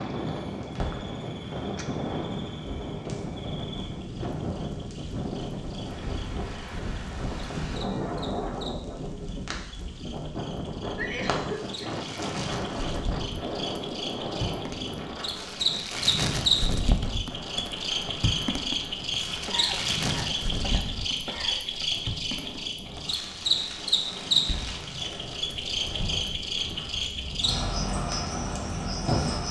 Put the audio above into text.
(no speech)